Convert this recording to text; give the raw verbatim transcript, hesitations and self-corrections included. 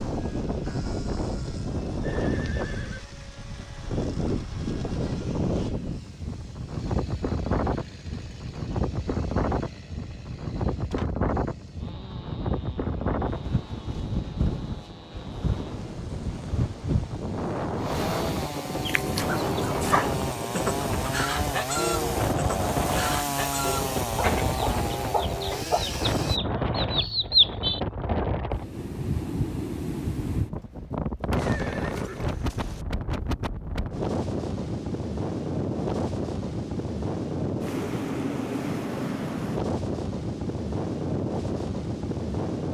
(no speech)